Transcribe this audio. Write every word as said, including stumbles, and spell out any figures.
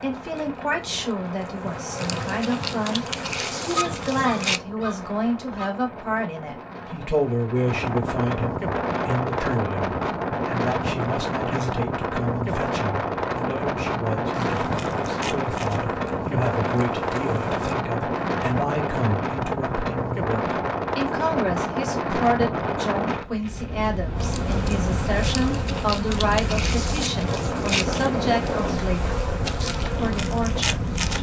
and feeling quite sure that it was some kind of fun, she was glad that he was going to have a part in it. He told her where she would find him in the Curlew, and that she must not hesitate to come and fetch him, whoever she was in different place. "Poor father, you have a great deal to think of, and I come interrupting your work." In Congress, he supported John Quincy Adams in his assertion of the right of petitions on the subject of slavery, for the orchard.